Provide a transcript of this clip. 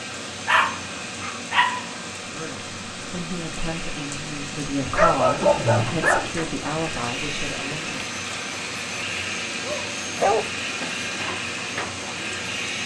When he attempted to intervene for the cause, had secured the alibi which had eliminated.